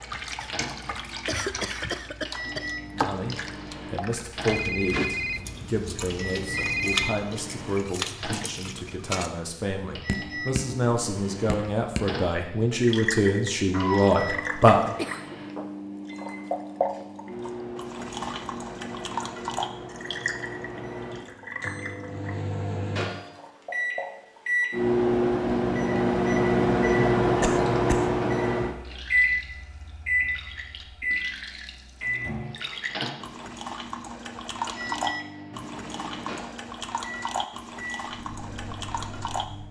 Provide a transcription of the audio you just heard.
Ali, Mr. Falcon Edit, Gibberton Nelson will pay Mr. Gribble pension to Gaetano's family. Mrs. Nelson is going out for a day. When she returns, she will write, but...